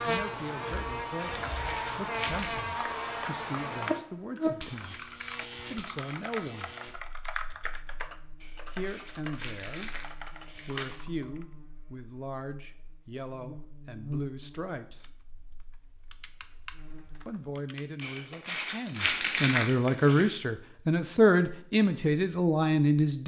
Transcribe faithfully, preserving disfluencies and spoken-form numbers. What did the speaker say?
Okay, observing pleasure, but careful to see just the words it means. It saw no one. Here and there were a few with large yellow and blue stripes. One boy made a noise like a hen, another like a rooster, and a third imitated a lion in his